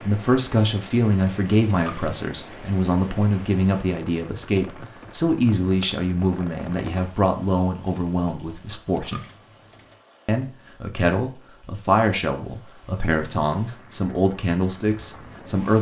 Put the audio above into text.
In the first gush of feeling I forgave my oppressors, and was on the point of giving up the idea of escape. So easily shall you move a man that you have brought low and overwhelmed with misfortune. And a kettle, a fire shovel, a pair of tongs, some old candlesticks, some earthen